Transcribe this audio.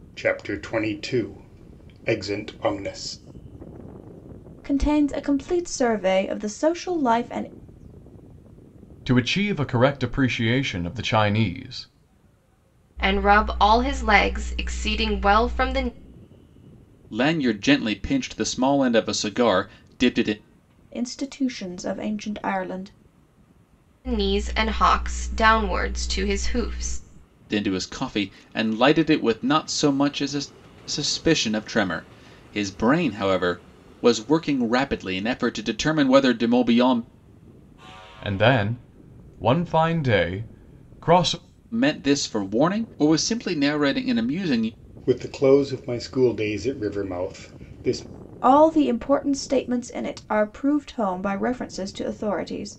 Chapter 22 Exeunt Omnes contains a complete survey of the social life and... To achieve a correct appreciation of the Chinese. And rub all his legs exceeding well from the... Lanyard gently pinched the small end of a cigar, dipped it in... Institutions of ancient Ireland. Knees and hocks downwards to his hoofs. Into his coffee, and lighted it with not so much as a suspicion of tremor. His brain, however, was working rapidly in effort to determine whether de Morbihan... And then, one fine day, Cross... meant this for warning, or was simply narrating an amusing... With the close of my school days at Rivermouth, this... All the important statements in it are proved home by references to authorities.